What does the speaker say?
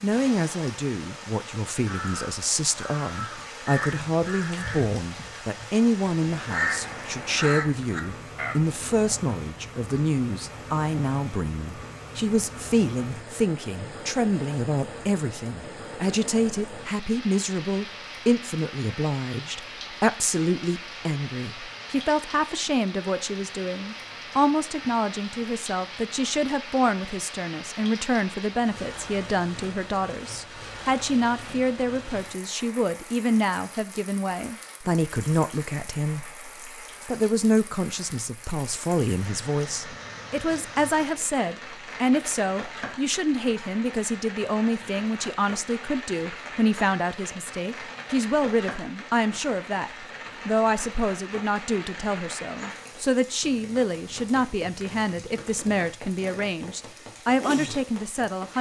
Knowing as I do what your feelings as a sister are, I could hardly have borne that anyone in the house should share with you in the first knowledge of the news I now bring. She was feeling, thinking, trembling about everything, agitated, happy, miserable, infinitely obliged, absolutely angry. She felt half ashamed of what she was doing, almost acknowledging to herself that she should have borne with his sternness in return for the benefits he had done to her daughters. Had she not feared their reproaches, she would, even now, have given way. Fanny could not look at him, but there was no consciousness of past folly in his voice. It was as I have said, and if so, you shouldn't hate him because he did the only thing which he honestly could do when he found out his mistake. He's well rid of him, I am sure of that, though I suppose it would not do to tell her so that she, Lily, should not be empty-handed if this marriage can be arranged. I have undertaken to settle